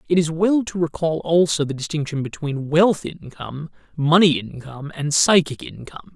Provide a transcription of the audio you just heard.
It is well to recall also the distinction between wealth income, money income, and psychic income.